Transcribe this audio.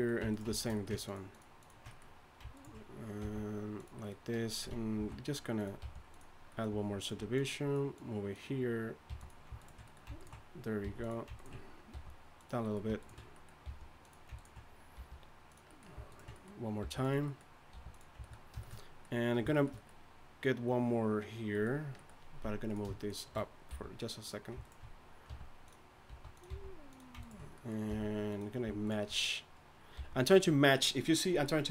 here and do the same with this one. Like this, and just gonna add one more subdivision, move it here. There we go. Down a little bit. One more time. And I'm gonna get one more here, but I'm gonna move this up for just a second. And I'm gonna match. I'm trying to match. If you see, I'm trying to